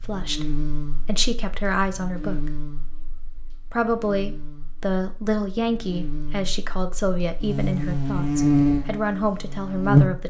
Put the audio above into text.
flushed, and she kept her eyes on her book. Probably the little Yankee, as she called Sylvia even in her thoughts, had run home to tell her mother of the